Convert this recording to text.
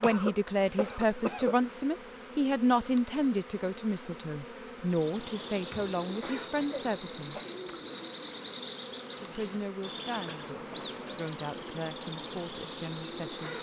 When he declared his purpose to Runciman, he had not intended to go to Mistletoe, nor to stay so long with his friend Surbiton. "The prisoner will stand," groaned out the clerk in the Court of General Session.